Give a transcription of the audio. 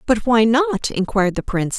"But why not?" inquired the prince.